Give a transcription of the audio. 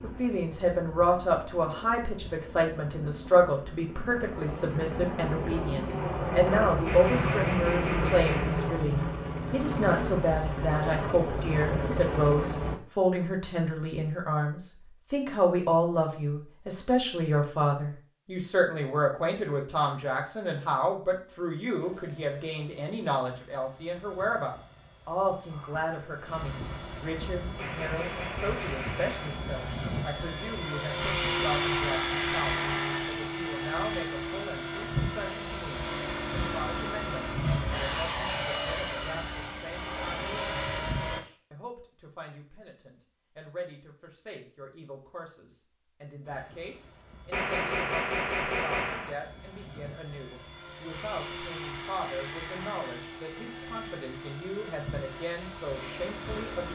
Her feelings had been wrought up to a high pitch of excitement in the struggle to be perfectly submissive and obedient, and now the overstrained nerves claimed his relief. "It is not so bad as that, I hope, dear," said Rose, folding her tenderly in her arms. "Think how we all love you, especially your father." "You certainly were acquainted with Tom Jackson, and how, but through you, could he have gained any knowledge of Elsie and her whereabouts?" All seemed glad of her coming, Richard, Harold, and Sophie especially so. "I presume you have put yourself in Jackson's power, but that you will now make a full and true confession to me, and try to mend them, and will help you to get rid of the rascal Sandy. I hoped to find you penitent and ready to forsake your evil courses, and in that case intended abruptly to pay off your debts and begin anew, without painting father with the knowledge that his confidence in you has been again so shamefully abused."